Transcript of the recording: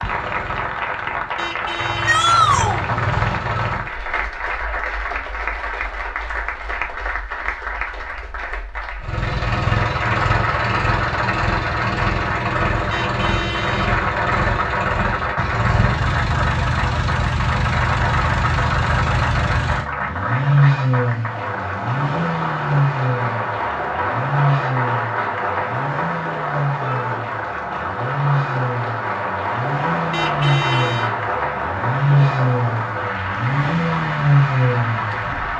(no speech)